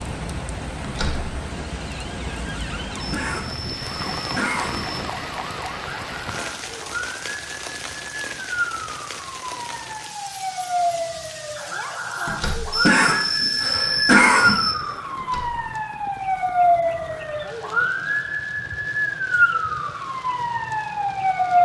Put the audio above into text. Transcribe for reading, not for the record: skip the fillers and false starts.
(no speech)